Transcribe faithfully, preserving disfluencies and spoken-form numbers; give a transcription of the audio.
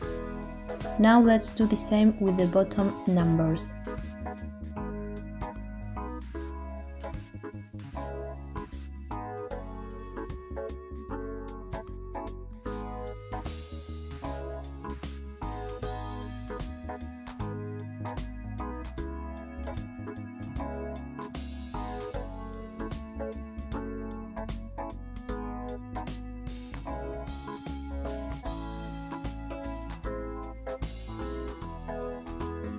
Now let's do the same with the bottom numbers.